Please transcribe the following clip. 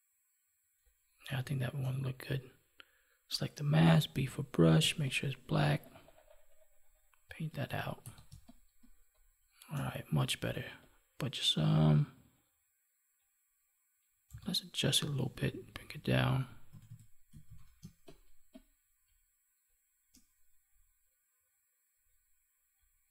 I think that one look good. Select the mask, B for brush, make sure it's black. Paint that out. Alright, much better. But just let's adjust it a little bit, bring it down.